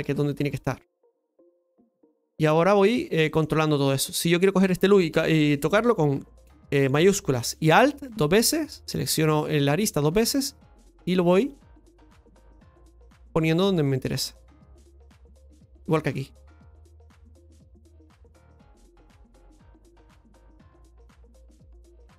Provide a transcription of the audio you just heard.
que es donde tiene que estar. Y ahora voy controlando todo eso. Si yo quiero coger este loop y tocarlo con mayúsculas y Alt 2 veces, selecciono la arista 2 veces y lo voy poniendo donde me interesa. Igual que aquí.